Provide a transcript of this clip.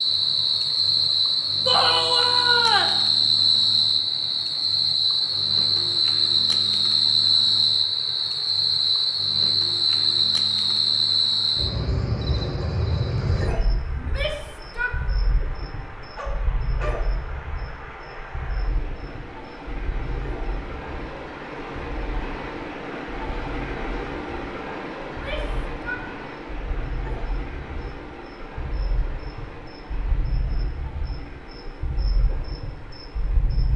(no speech)